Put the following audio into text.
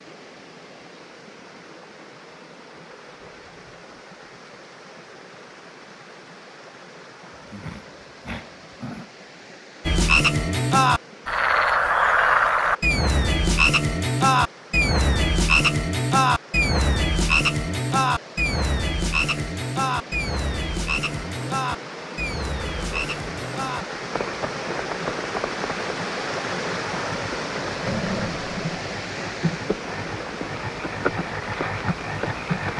(no speech)